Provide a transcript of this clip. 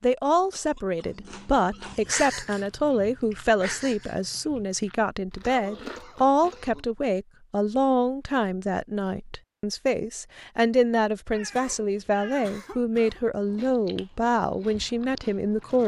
They all separated, but, except Anatole, who fell asleep as soon as he got into bed, all kept awake a long time that night. His face, and in that of Prince Vasily's valet, who made her a low bow when she met him in the corridor.